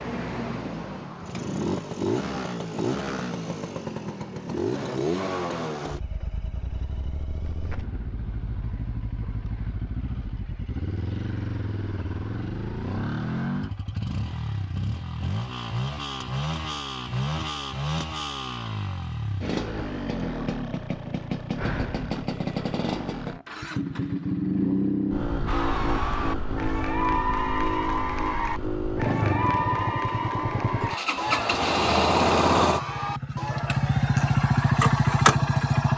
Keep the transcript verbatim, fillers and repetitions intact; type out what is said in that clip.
(no speech)